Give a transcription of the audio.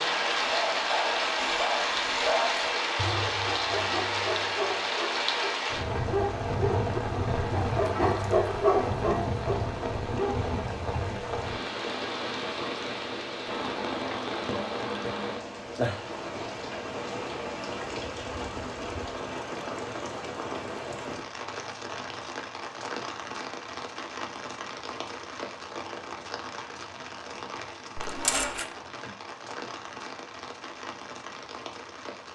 (no speech)